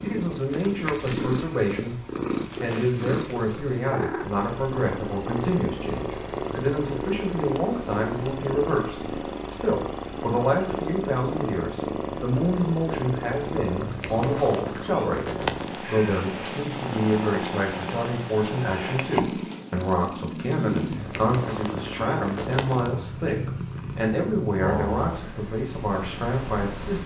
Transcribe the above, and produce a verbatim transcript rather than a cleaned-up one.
It is the nature of perturbation and is therefore a periodic, not a progressive or continuous change, and in a sufficiently long time it will be reversed. Still, for the last few thousand years, the moon's motion has been, on the whole, accelerated, though there seems to be a very slight retarding force in action too, and rocks of Canada constitute a stratum ten miles thick, and everywhere the rocks at the base of our stratified system